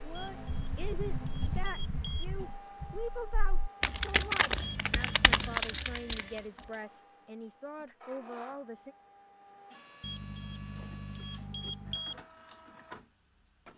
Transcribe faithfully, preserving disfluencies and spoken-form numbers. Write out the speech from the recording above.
What is it that you weep about so much? Asked my father, trying to get his breath, and he thought over all the things.